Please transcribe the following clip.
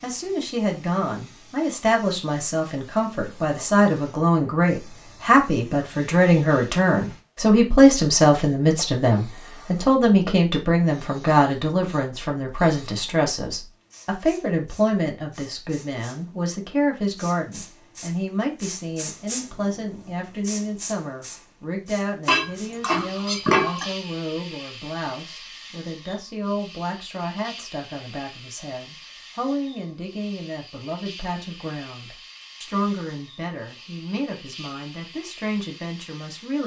As soon as she had gone, I established myself in comfort by the side of a glowing grate, happy but for dreading her return. So he placed himself in the midst of them, and told them he came to bring them from God a deliverance from their present distresses. A favourite employment of this good man was the care of his garden, and he might be seen any pleasant afternoon in summer, rigged out in a hideous yellow calico robe or blouse, with a dusty old black straw hat stuck on the back of his head, hoeing and digging in that beloved patch of ground. Stronger and better he made up his mind that this strange adventure must really